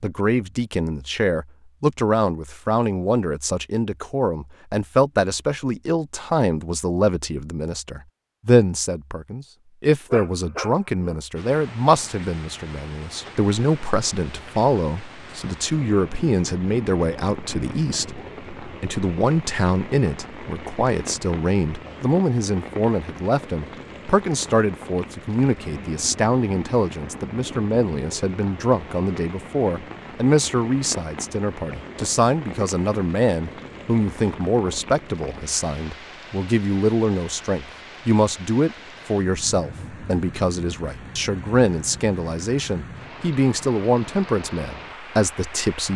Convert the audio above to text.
The grave deacon in the chair looked around with frowning wonder at such indecorum, and felt that especially ill-timed was the levity of the minister. "Then," said Perkins, "if there was a drunken minister there, it must have been Mr. Manlius." There was no precedent to follow, so the two Europeans had made their way out to the east, and to the one town in it where quiet still reigned. The moment his informant had left him, Perkins started forth to communicate the astounding intelligence that Mr. Manlius had been drunk on the day before at Mr. Reeside's dinner party. "To sign because another man, whom you think more respectable, has signed, will give you little or no strength. You must do it for yourself, and because it is right." Chagrin and scandalization, he being still a warm temperance man, as the tipsy